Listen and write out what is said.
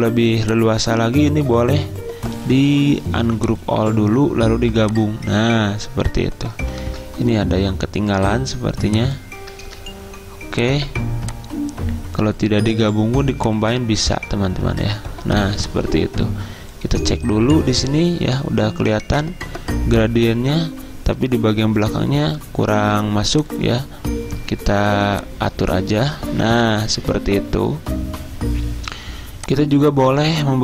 lebih leluasa lagi, ini boleh di ungroup all dulu lalu digabung. Nah, seperti itu. Ini ada yang ketinggalan sepertinya. Oke. Kalau tidak digabung pun di-combine bisa, teman-teman ya. Nah, seperti itu. Kita cek dulu di sini ya, udah kelihatan gradiennya, tapi di bagian belakangnya kurang masuk ya. Kita atur aja. Nah, seperti itu. Kita juga boleh